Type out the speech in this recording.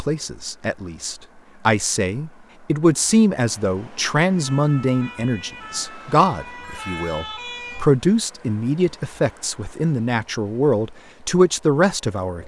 places, at least. I say, it would seem as though transmundane energies, God, if you will, produced immediate effects within the natural world to which the rest of our